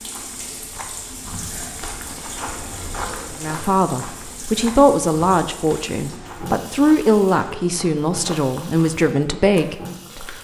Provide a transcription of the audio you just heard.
our father, which he thought was a large fortune, but through ill luck he soon lost it all and was driven to beg.